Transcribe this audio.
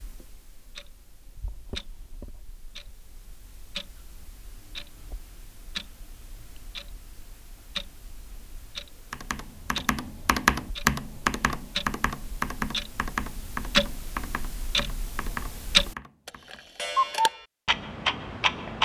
(no speech)